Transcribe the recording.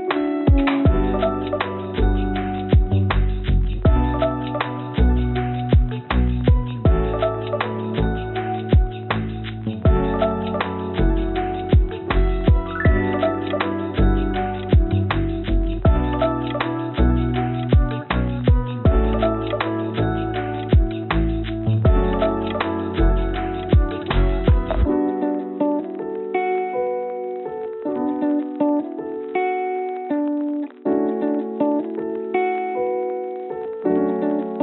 (no speech)